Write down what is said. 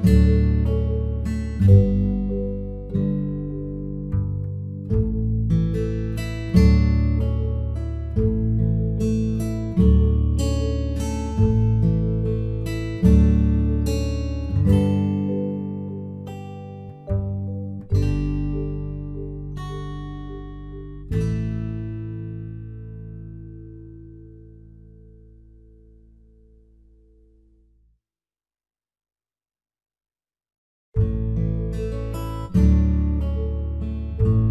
(no speech)